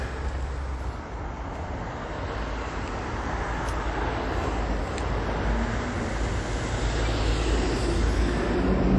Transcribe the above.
(no speech)